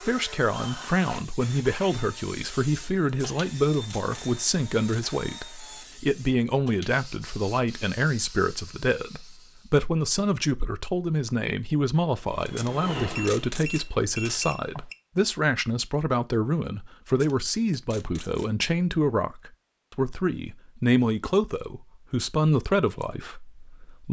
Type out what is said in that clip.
Fierce Charon frowned when he beheld Hercules, for he feared his light boat of bark would sink under his weight, it being only adapted for the light and airy spirits of the dead. But when the son of Jupiter told him his name he was mollified and allowed the hero to take his place at his side. This rashness brought about their ruin, for they were seized by Pluto and chained to a rock. There were three, namely Clotho, who spun the thread of life;